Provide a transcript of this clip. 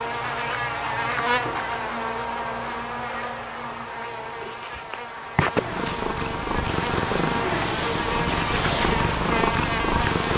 (no speech)